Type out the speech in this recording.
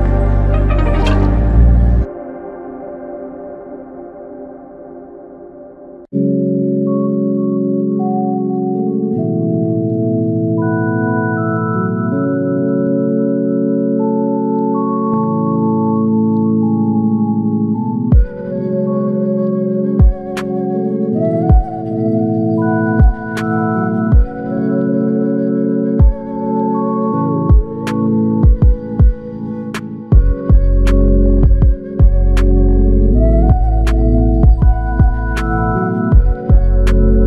(no speech)